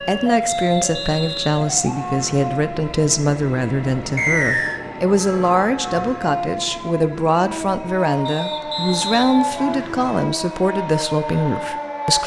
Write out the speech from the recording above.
Edna experienced a pang of jealousy because he had written to his mother rather than to her. It was a large double cottage with a broad front veranda whose round fluted columns supported the sloping roof.